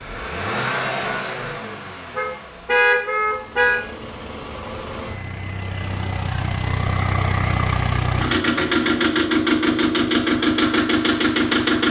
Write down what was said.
(no speech)